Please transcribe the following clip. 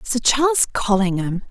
Sir Charles Collingham